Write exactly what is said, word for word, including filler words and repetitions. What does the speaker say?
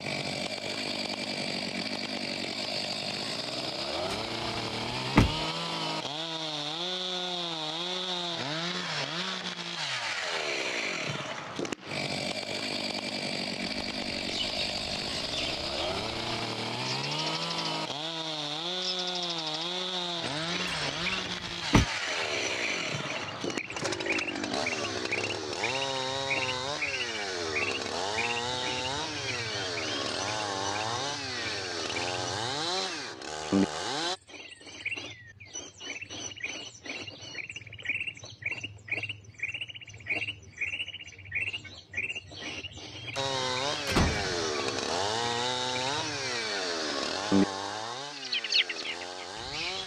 (no speech)